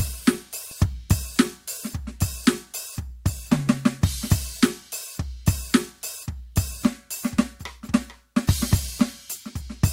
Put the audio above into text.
(no speech)